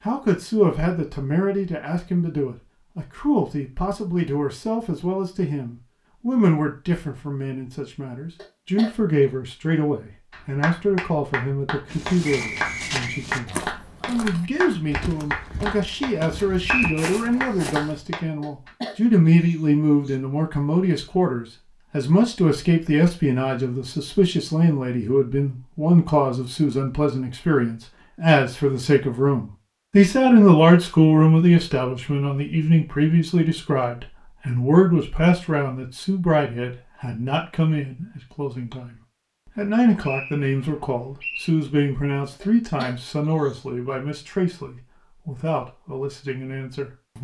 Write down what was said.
How could Sue have had the temerity to ask him to do it? A cruelty possibly to herself as well as to him. Women were different from men in such matters. Jude forgave her straight away and asked her to call for him at the cathedral when she came. It gives me to him, like a she-ass or a she-goat or any other domestic animal. Jude immediately moved into more commodious quarters, as much to escape the espionage of the suspicious landlady who had been one cause of Sue's unpleasant experience, as for the sake of room. They sat in the large schoolroom of the establishment on the evening previously described, and word was passed round that Sue Bridehead had not come in at closing time. At 9 o'clock the names were called, Sue's being pronounced 3 times sonorously by Miss Traceley, without eliciting an answer.